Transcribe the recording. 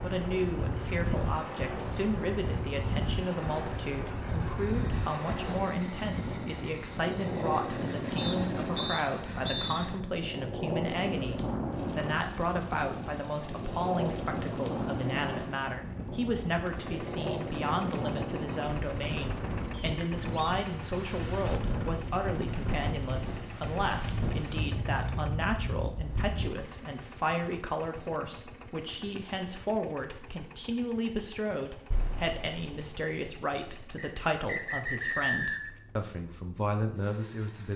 But a new and fearful object soon riveted the attention of the multitude, and proved how much more intense is the excitement wrought in the feelings of a crowd by the contemplation of human agony, than that brought about by the most appalling spectacles of inanimate matter. He was never to be seen beyond the limits of his own domain, and in this wide and social world was utterly companionless, unless, indeed, that unnatural, impetuous, and fiery-coloured horse, which he henceforward continually bestrode, had any mysterious right to the title of his friend. Suffering from violent nervous irritability